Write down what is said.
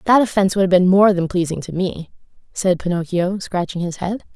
"That offense would have been more than pleasing to me," said Pinocchio, scratching his head.